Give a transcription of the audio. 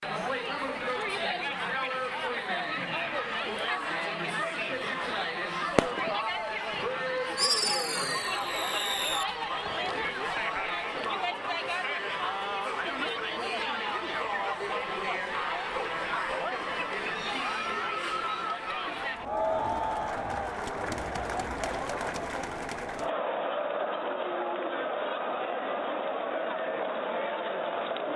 (no speech)